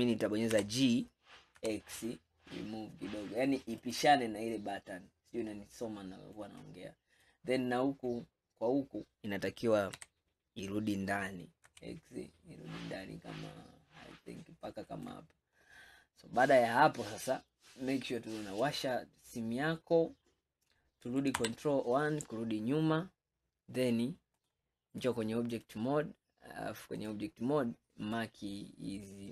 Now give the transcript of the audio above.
mimi nitabonyeza G X remove kidogo, yani ipishane na ile button, sio inanisoma na kwa naongea. Then na huku kwa huku inatakiwa irudi ndani, X irudi ndani kama I think paka kama hapa. So baada ya hapo sasa make sure tunawasha simu yako, turudi control 1 kurudi nyuma, then njoo kwenye object mode, kwenye object mode maki hizi